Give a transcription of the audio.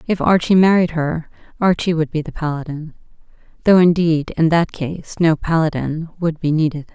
If Archie married her, Archie would be the paladin, though indeed, in that case, no paladin would be needed.